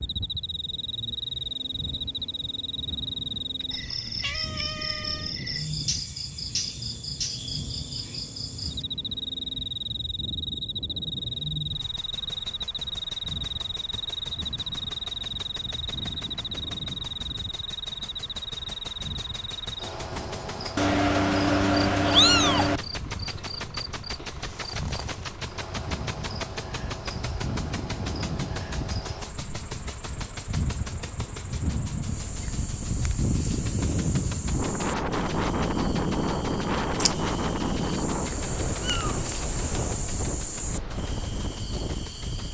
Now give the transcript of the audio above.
(no speech)